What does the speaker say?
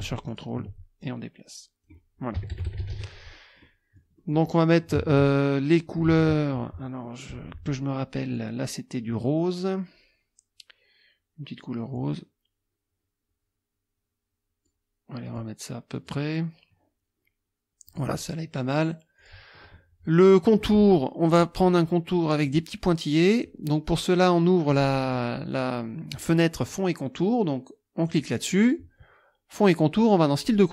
sur contrôle et on déplace. Voilà. Donc on va mettre les couleurs. Alors que je me rappelle, là c'était du rose. Une petite couleur rose. Allez, on va mettre ça à peu près. Voilà, ça là est pas mal. Le contour, on va prendre un contour avec des petits pointillés. Donc pour cela, on ouvre la fenêtre fond et contour. Donc on clique là-dessus. Fond et contour, on va dans style de